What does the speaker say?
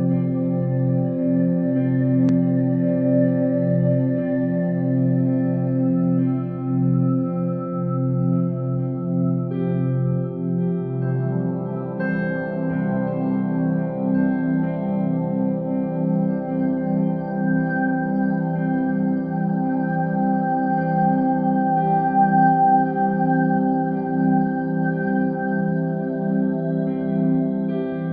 (no speech)